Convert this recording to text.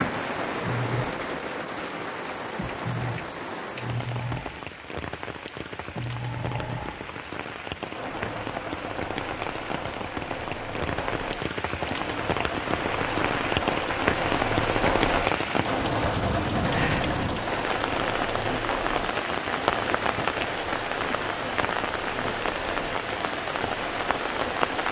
(no speech)